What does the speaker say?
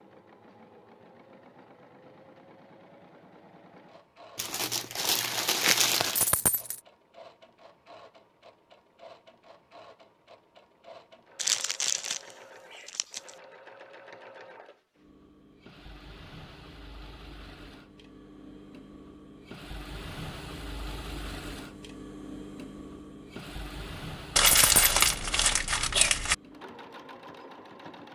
(no speech)